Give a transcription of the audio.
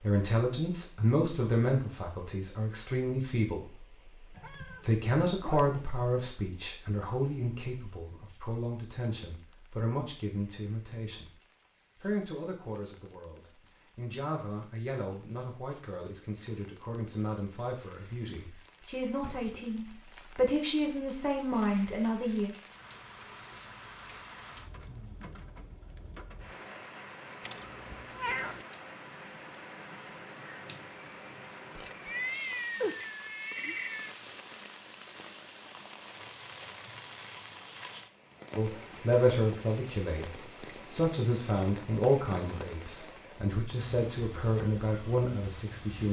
Their intelligence and most of their mental faculties are extremely feeble. They cannot acquire the power of speech and are wholly incapable of prolonged attention, but are much given to imitation. Referring to other quarters of the world, in Java, a yellow, not a white girl is considered, according to Madame Pfeiffer, a beauty. She is not 18, but if she is in the same mind another year. Levator claviculae, such as is found in all kinds of apes, and which is said to occur in about 1 out of 60 humans.